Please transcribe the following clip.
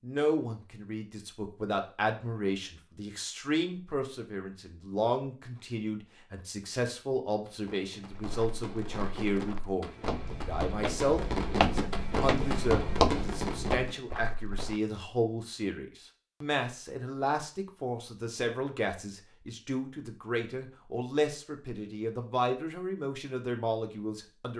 No one can read this book without admiration for the extreme perseverance and long continued and successful observations, the results of which are here recorded. And I myself present unreserved with substantial accuracy in the whole series. The mass and elastic force of the several gases is due to the greater or less rapidity of the vibratory motion of their molecules under